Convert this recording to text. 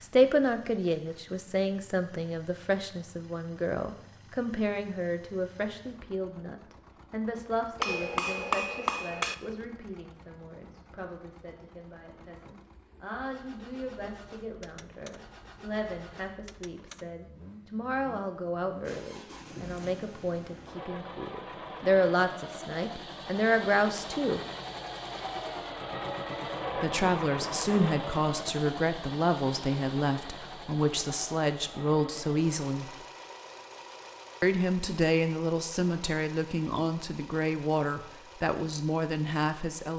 Stepan Arkadyevitch was saying something of the freshness of one girl, comparing her to a freshly peeled nut, and Veslovsky with his infectious laugh was repeating some words, probably said to him by a peasant. "Ah, you do your best to get round her." Levin, half asleep, said: "Tomorrow I'll go out early, and I'll make a point of keeping cool. There are lots of snipe, and there are grouse too." The travelers soon had cause to regret the levels they had left, on which the sledge rolled so easily. They buried him today in the little cemetery looking on to the gray water that was more than half his elevation.